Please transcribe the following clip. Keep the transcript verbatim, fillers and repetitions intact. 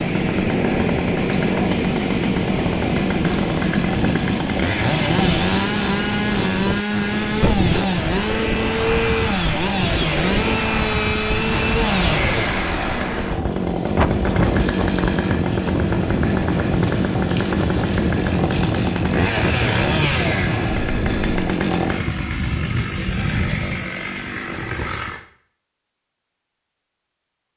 (no speech)